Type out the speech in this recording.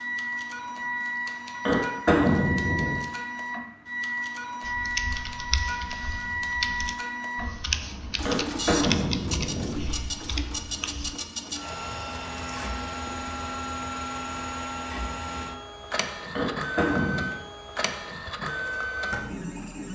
(no speech)